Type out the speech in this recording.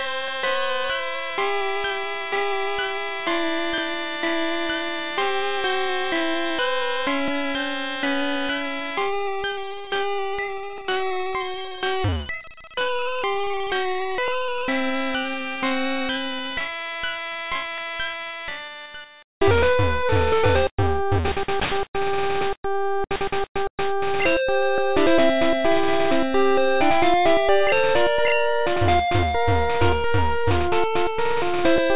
(no speech)